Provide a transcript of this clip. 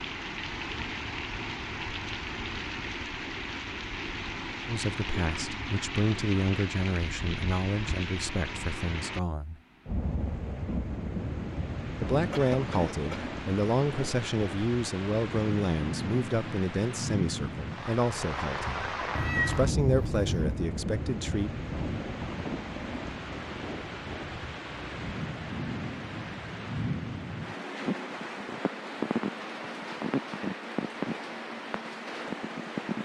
Of the past, which bring to the younger generation a knowledge and respect for things gone. The black ram halted, and the long procession of ewes and well-grown lambs moved up in a dense semicircle, and also halted, expressing their pleasure at the expected treat.